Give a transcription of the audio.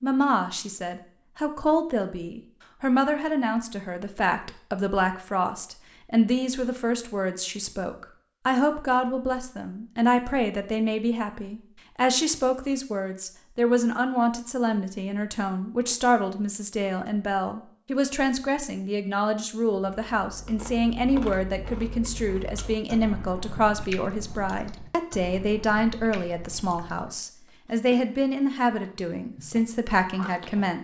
"Mamma," she said, "how cold they'll be!" Her mother had announced to her the fact of the black frost, and these were the first words she spoke: "I hope God will bless them, and I pray that they may be happy." As she spoke these words there was an unwonted solemnity in her tone which startled Mrs. Dale and Bell. She was transgressing the acknowledged rule of the house in saying any word that could be construed as being inimical to Crosbie or his bride. That day they dined early at the Small House, as they had been in the habit of doing since the packing had commenced.